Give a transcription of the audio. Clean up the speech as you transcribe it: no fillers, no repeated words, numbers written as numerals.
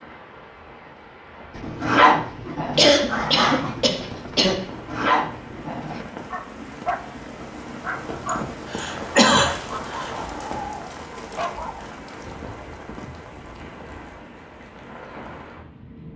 (no speech)